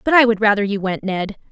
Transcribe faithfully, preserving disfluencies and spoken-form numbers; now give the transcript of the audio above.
But I would rather you went, Ned.